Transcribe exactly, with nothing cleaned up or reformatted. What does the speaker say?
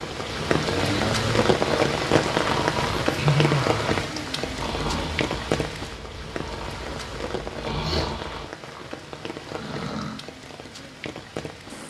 (no speech)